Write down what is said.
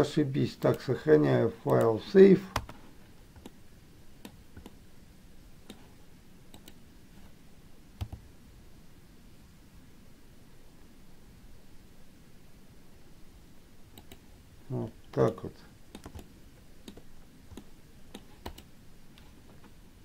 Ошибись. Так, сохраняю файл save. Вот так вот.